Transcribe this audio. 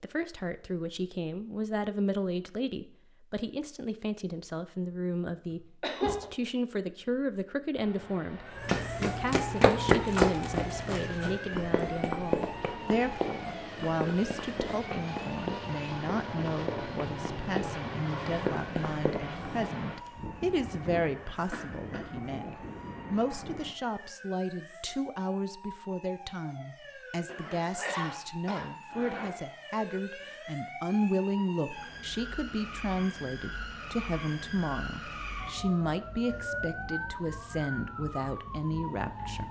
The first heart through which he came was that of a middle-aged lady, but he instantly fancied himself in the room of the Institution for the Cure of the Crooked and Deformed, where casts of misshapen limbs are displayed in naked reality on the wall. Therefore, while Mr. Tulkinghorn may not know what is passing in the Dedlock mind at present, it is very possible that he may. Most of the shops lighted 2 hours before their time, as the gas seems to know, for it has a haggard and unwilling look. She could be translated to heaven tomorrow. She might be expected to ascend without any rapture.